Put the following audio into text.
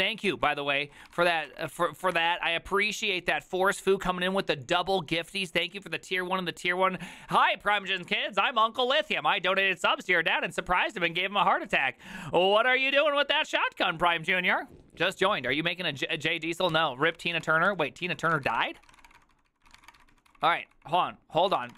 Thank you, by the way, for that. For that, I appreciate that. Force Fu coming in with the double gifties. Thank you for the tier 1 and the tier 1. Hi, Primogen kids. I'm Uncle Lithium. I donated subs to your dad and surprised him and gave him a heart attack. What are you doing with that shotgun, Prime Jr.? Just joined. Are you making a J Diesel? No. Rip Tina Turner. Wait, Tina Turner died? All right, hold on.